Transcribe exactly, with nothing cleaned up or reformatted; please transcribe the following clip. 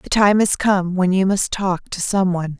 The time has come when you must talk to someone.